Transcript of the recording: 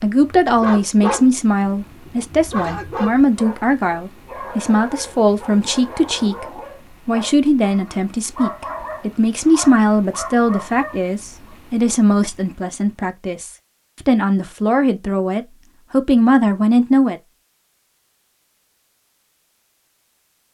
A group that always makes me smile is this one, Marmaduke Argyle. His mouth is full from cheek to cheek. Why should he then attempt to speak? It makes me smile, but still the fact is, it is a most unpleasant practice. Often on the floor he'd throw it, hoping mother wouldn't know it.